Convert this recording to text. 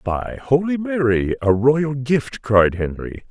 "By Holy Mary, a royal gift!" cried Henry.